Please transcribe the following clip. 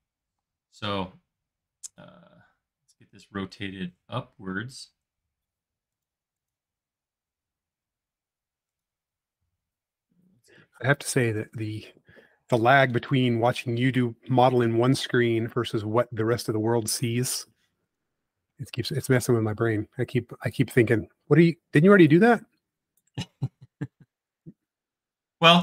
So let's get this rotated upwards. I have to say that the lag between watching you do model in one screen versus what the rest of the world sees, it's messing with my brain. I keep thinking, didn't you already do that?